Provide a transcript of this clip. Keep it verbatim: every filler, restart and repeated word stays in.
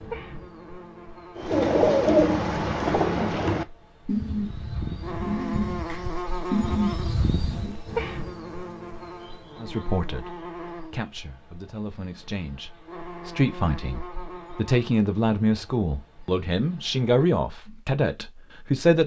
As reported, capture of the telephone exchange, street fighting, the taking of the Vladimir school. Followed him Shingaryov, cadet, who said that